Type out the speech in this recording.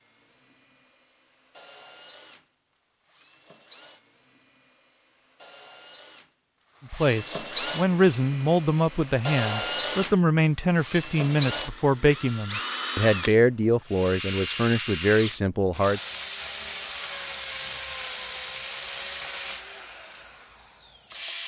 Place. When risen, mold them up with the hand. Let them remain 10 or 15 minutes before baking them. It had bare deal floors and was furnished with very simple, hard...